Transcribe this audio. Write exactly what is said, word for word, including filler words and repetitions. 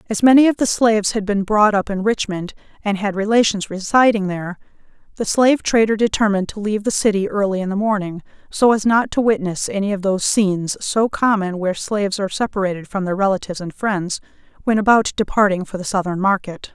As many of the slaves had been brought up in Richmond and had relations residing there, the slave trader determined to leave the city early in the morning, so as not to witness any of those scenes so common where slaves are separated from their relatives and friends when about departing for the southern market.